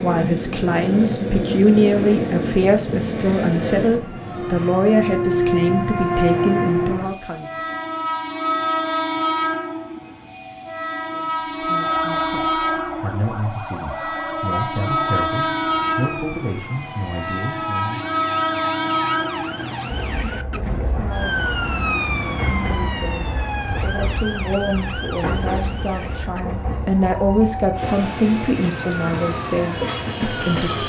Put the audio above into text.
While his client's pecuniary affairs were still unsettled, the lawyer had his claim to be taken into her confidence. Had no antecedents, no established character, no cultivation, no ideas, They were so warm to a half-starved child, and I always got something to eat when I was there.